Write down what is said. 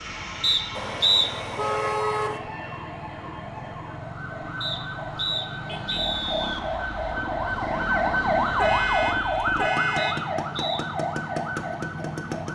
(no speech)